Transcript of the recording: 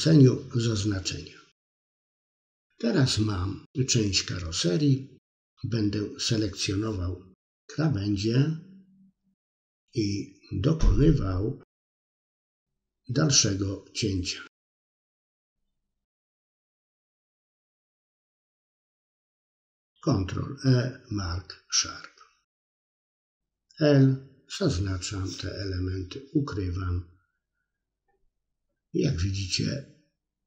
ceniu zaznaczenia. Teraz mam część karoserii. Będę selekcjonował krawędzie i dokonywał dalszego cięcia. Ctrl-E, Mark Sharp. L, zaznaczam te elementy, ukrywam. Jak widzicie,